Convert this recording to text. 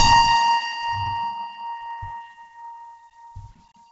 (no speech)